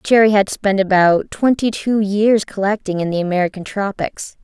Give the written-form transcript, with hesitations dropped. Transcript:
Cherry had spent about 22 years collecting in the American tropics.